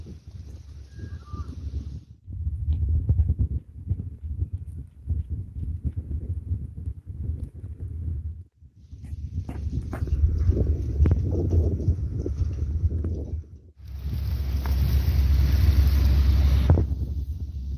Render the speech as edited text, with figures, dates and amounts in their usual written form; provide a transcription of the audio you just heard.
(no speech)